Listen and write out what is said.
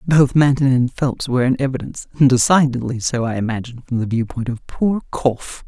Both Manton and Phelps were in evidence, and decidedly so, I imagine, from the viewpoint of poor Cough.